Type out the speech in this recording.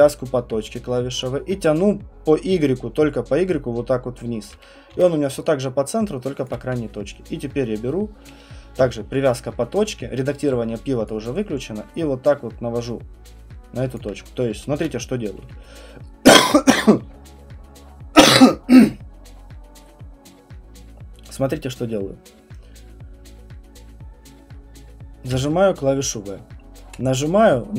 связку по точке клавиши и тяну по Y, только по Y вот так вот вниз. И он у меня все так же по центру, только по крайней точке. И теперь я беру, также привязка по точке, редактирование пивота уже выключено, и вот так вот навожу на эту точку. То есть, смотрите, что делаю. Смотрите, что делаю. Зажимаю клавишу V. Нажимаю